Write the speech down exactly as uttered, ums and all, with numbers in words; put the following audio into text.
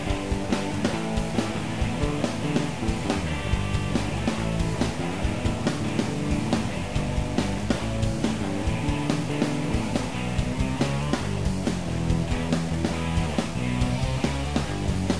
(no speech)